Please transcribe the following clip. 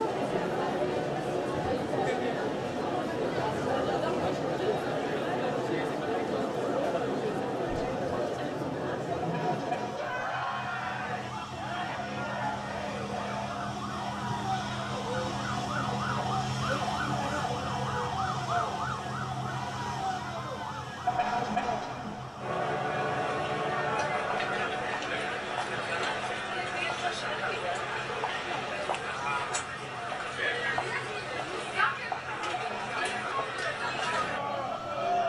(no speech)